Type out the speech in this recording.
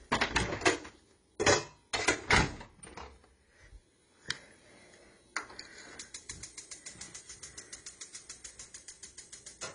(no speech)